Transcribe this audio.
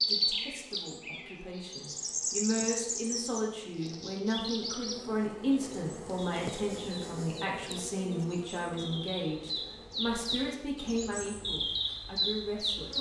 detestable occupation, immersed in the solitude where nothing could for an instant pull my attention from the actual scene in which I was engaged, my spirits became unequal. I grew restless.